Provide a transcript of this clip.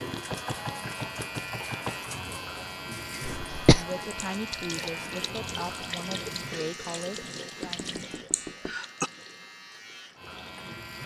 With the tiny tweezers, lift up one of the gray collars